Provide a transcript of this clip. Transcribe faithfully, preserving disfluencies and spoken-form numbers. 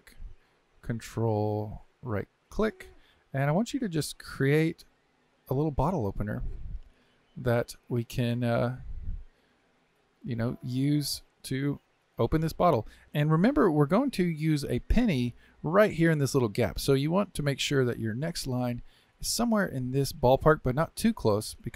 control right click, and I want you to just create a little bottle opener that we can uh, you know, use to open this bottle. And remember, we're going to use a penny right here in this little gap, so you want to make sure that your next line is somewhere in this ballpark, but not too close, because